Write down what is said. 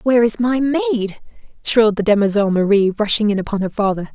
"Where is my maid?" shrilled the demoiselle Marie, rushing in upon her father.